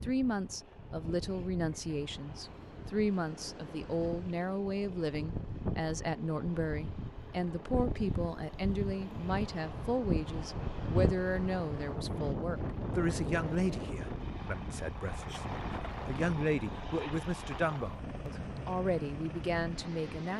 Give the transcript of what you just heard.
3 months of little renunciations, 3 months of the old narrow way of living as at Norton Bury, and the poor people at Enderley might have full wages whether or no there was full work. There is a young lady here, Clement said, breathless. A young lady with Mr. Dunbar. Already we began to make a natural